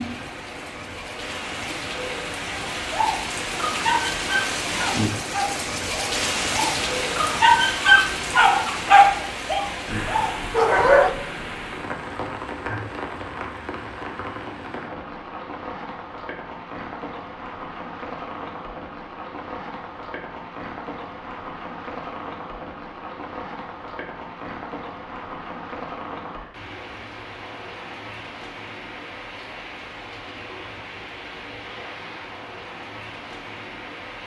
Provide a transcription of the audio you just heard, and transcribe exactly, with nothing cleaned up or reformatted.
(no speech)